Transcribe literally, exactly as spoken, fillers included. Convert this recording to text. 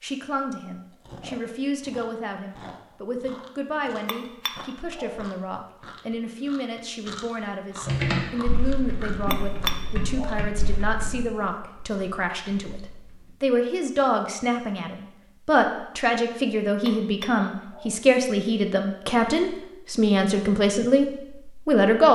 She clung to him. She refused to go without him. But with a "Goodbye, Wendy," he pushed her from the rock, and in a few minutes she was borne out of his sight. In the gloom that they brought with them, the two pirates did not see the rock till they crashed into it. They were his dogs snapping at him, but, tragic figure though he had become, he scarcely heeded them. "Captain," Smee answered complacently, "we let her go."